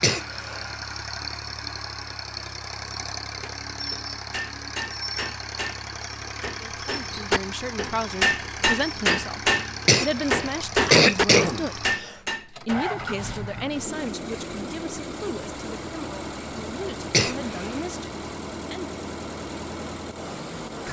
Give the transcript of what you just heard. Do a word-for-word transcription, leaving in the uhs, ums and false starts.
Wearing shirt and trousers, presented himself. It had been smashed to atoms where he stood. In neither case were there any signs which could give us a clue as to the criminal or lunatic who had done the mischief.